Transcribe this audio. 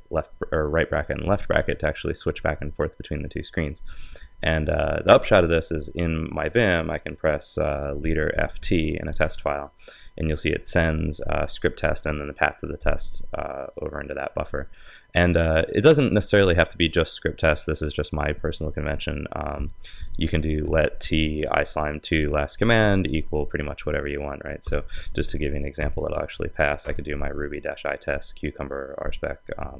right bracket and left bracket to actually switch back and forth between the two screens. And the upshot of this is in my Vim, I can press leader FT in a test file, and you'll see it sends script test and then the path to the test over into that buffer. And it doesn't necessarily have to be just script test. This is just my personal convention. You can do let t islime2 last command equal pretty much whatever you want, right? So just to give you an example that'll actually pass, I could do my ruby-i test cucumber rspec